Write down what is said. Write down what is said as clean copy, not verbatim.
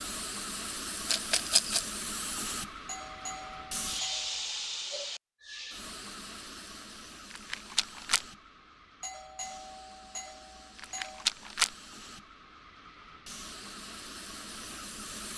(no speech)